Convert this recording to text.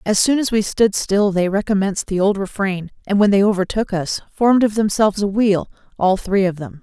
As soon as we stood still, they recommenced the old refrain, and when they overtook us, formed of themselves a wheel, all three of them.